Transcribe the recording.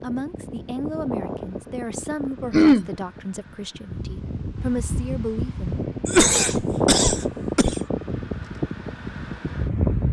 Amongst the Anglo-Americans, there are some who profess the doctrines of Christianity from a sincere belief in them.